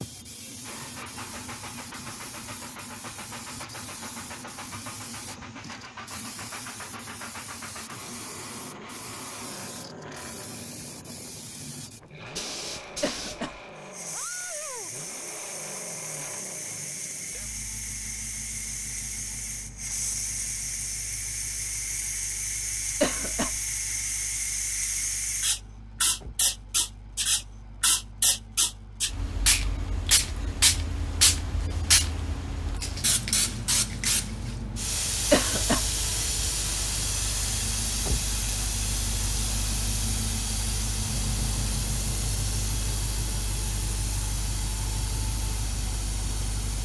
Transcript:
(no speech)